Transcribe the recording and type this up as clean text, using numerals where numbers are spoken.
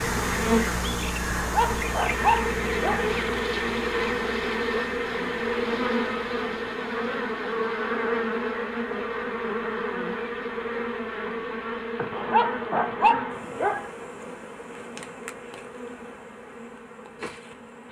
(no speech)